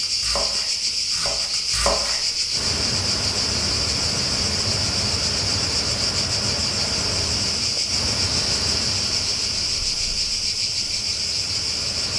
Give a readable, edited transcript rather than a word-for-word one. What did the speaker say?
(no speech)